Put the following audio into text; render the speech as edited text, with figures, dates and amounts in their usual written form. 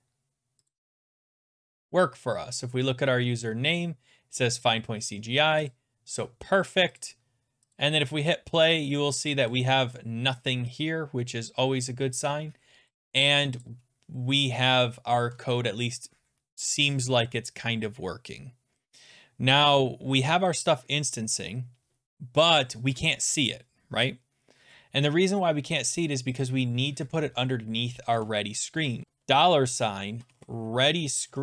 work for us. If we look at our user name, it says Fine Point CGI. So perfect. And then if we hit play, you will see that we have nothing here, which is always a good sign. And we have our code, at least seems like it's kind of working. Now we have our stuff instancing, but we can't see it, right? And the reason why we can't see it is because we need to put it underneath our ready screen. $ready screen